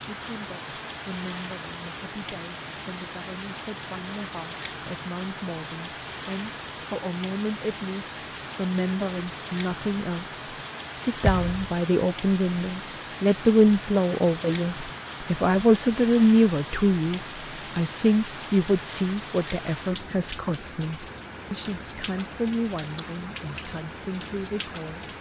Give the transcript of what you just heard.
We came back, remembering the happy days when the government sat by my house at Mount Morgan, and, for a moment at least, remembering nothing else. Sit down by the open window. Let the wind blow over you. If I was a little nearer to you, I think you would see what the effort has cost me. She constantly wondering and constantly recall